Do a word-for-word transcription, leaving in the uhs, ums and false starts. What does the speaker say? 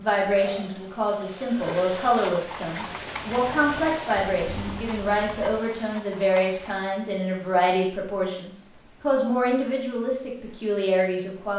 vibrations will cause a simple or colorless tone, while complex vibrations, giving rise to overtones of various kinds and in a variety of proportions, pose more individualistic peculiarities of quality.